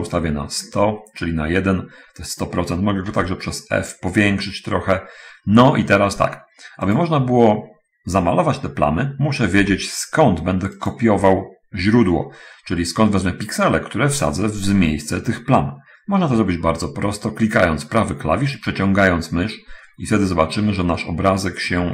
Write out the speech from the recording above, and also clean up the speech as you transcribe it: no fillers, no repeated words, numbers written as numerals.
ustawię na 100, czyli na 1, to jest 100%. Mogę go także przez F powiększyć trochę. No i teraz tak, aby można było zamalować te plamy, muszę wiedzieć, skąd będę kopiował źródło, czyli skąd wezmę piksele, które wsadzę w miejsce tych plam. Można to zrobić bardzo prosto, klikając prawy klawisz i przeciągając mysz i wtedy zobaczymy, że nasz obrazek się